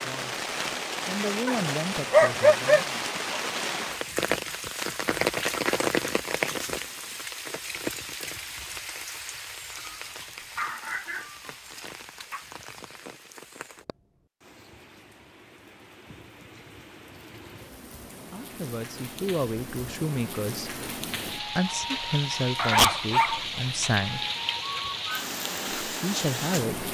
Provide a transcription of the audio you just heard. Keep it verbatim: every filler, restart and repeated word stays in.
Ang bagulan lang tatlo. Afterwards, he flew away to a shoemaker's and set himself on a stoop and sang, "We shall have it